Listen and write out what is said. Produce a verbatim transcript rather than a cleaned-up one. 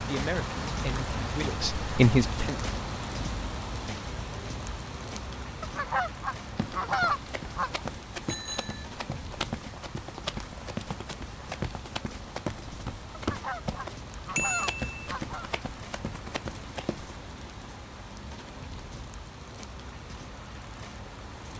the American N P Willis in his pen.